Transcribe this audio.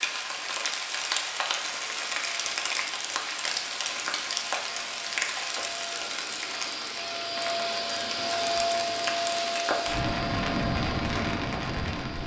(no speech)